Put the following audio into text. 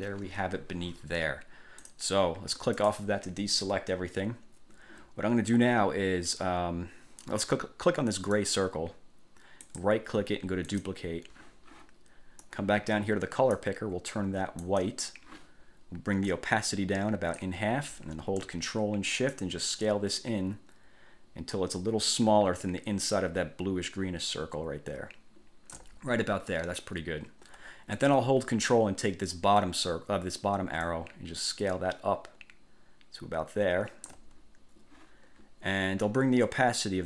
there we have it beneath there. So let's click off of that to deselect everything. What I'm going to do now is let's click on this gray circle, right click it and go to duplicate. Come back down here to the color picker, we'll turn that white. We'll bring the opacity down about in half, and then hold Control and Shift and just scale this in until it's a little smaller than the inside of that bluish greenish circle right there. Right about there, that's pretty good. And then I'll hold Control and take this bottom circle this bottom arrow and just scale that up to about there. And I'll bring the opacity of